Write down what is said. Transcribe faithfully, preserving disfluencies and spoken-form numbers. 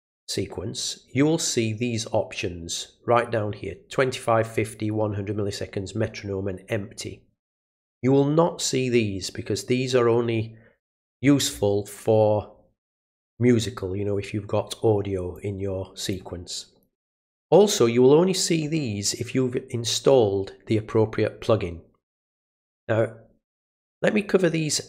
sequence, you will see these options right down here, twenty-five, fifty, one hundred milliseconds, metronome and empty. You will not see these because these are only useful for musical, you know, if you've got audio in your sequence. Also, you will only see these if you've installed the appropriate plugin. Now, let me cover these